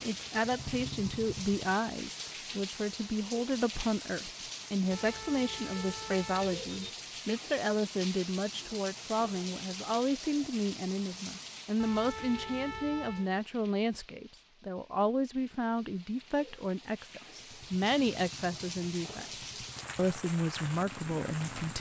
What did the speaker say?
its adaptation to the eyes, which were to behold it upon earth. In his explanation of this phraseology, Mr. Ellison did much towards solving what has always seemed to me an enigma. In the most enchanting of natural landscapes, there will always be found a defect or an excess, many excesses and defects. Ellison was remarkable in the